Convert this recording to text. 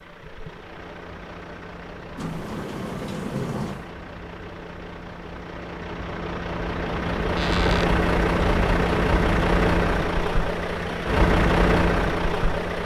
(no speech)